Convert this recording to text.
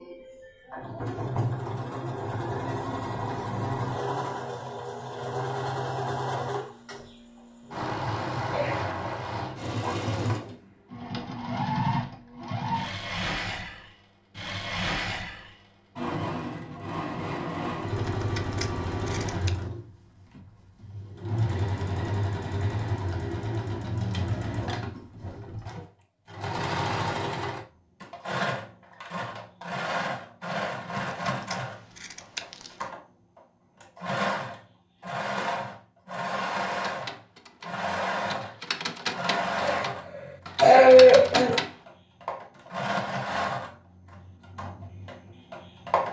(no speech)